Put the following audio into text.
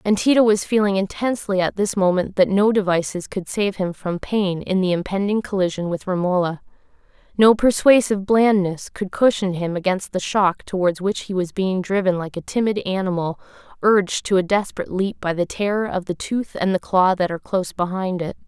and Tito was feeling intensely at this moment that no devices could save him from pain in the impending collision with Romola. No persuasive blandness could cushion him against the shock towards which he was being driven like a timid animal, urged to a desperate leap by the terror of the tooth and the claw that are close behind it.